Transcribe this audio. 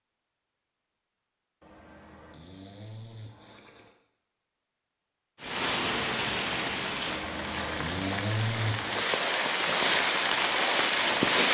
(no speech)